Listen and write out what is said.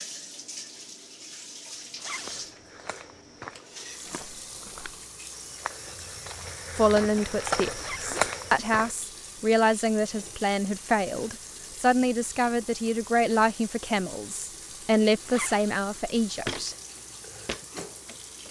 Fallen in the footsteps. At house, realizing that his plan had failed, suddenly discovered that he had a great liking for camels, and left the same hour for Egypt.